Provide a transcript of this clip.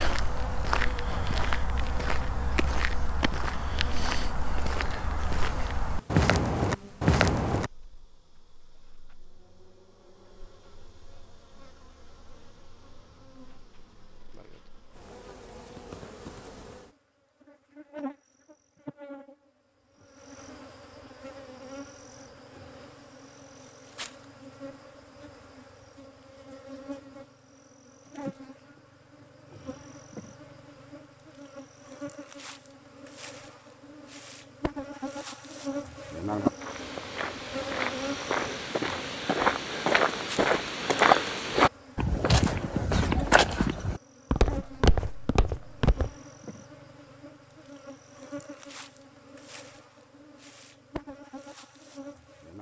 Variato. Nada.